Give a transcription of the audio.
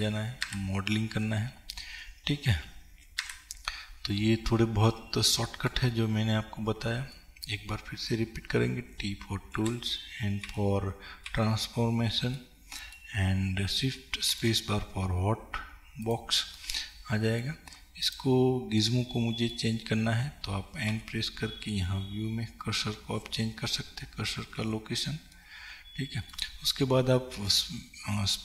जाना है, मॉडलिंग करना है, ठीक है। तो ये थोड़े बहुत शॉर्टकट है जो मैंने आपको बताया, एक बार फिर से रिपीट करेंगे। T for tools, N for transformation and shift space bar for hot box आ जाएगा। इसको गिज़्मो को मुझे चेंज करना है तो आप N प्रेस करके यहाँ व्यू में कर्सर को आप चेंज कर सकते हैं, कर्सर का लोकेशन, ठीक है। उसके बाद आप